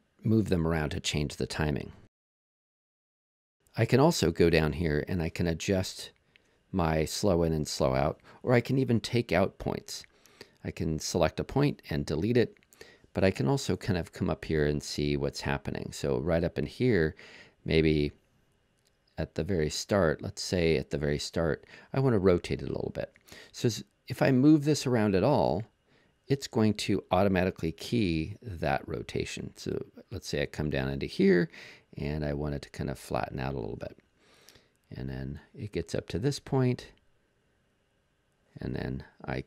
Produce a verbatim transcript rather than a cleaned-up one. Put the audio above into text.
move them around to change the timing. I can also go down here and I can adjust my slow in and slow out, or I can even take out points. I can select a point and delete it, but I can also kind of come up here and see what's happening. So right up in here, maybe at the very start, let's say at the very start, I want to rotate it a little bit. So if I move this around at all, it's going to automatically key that rotation. So let's say I come down into here and I want it to kind of flatten out a little bit. And then it gets up to this point, and then I